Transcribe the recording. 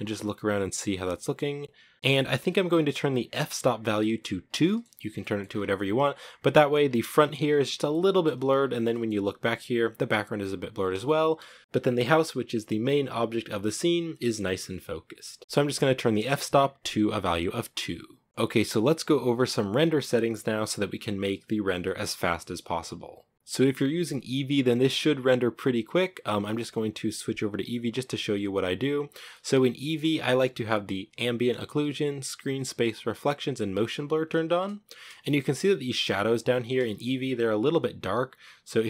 and just look around and see how that's looking. And I think I'm going to turn the f-stop value to 2. You can turn it to whatever you want, but that way the front here is just a little bit blurred, and then when you look back here, the background is a bit blurred as well. But then the house, which is the main object of the scene, is nice and focused. So I'm just going to turn the f-stop to a value of 2. Okay, so let's go over some render settings now so that we can make the render as fast as possible. So if you're using Eevee, then this should render pretty quick. I'm just going to switch over to Eevee just to show you what I do. So in Eevee, I like to have the ambient occlusion, screen space reflections, and motion blur turned on. And you can see that these shadows down here in Eevee, they're a little bit dark. So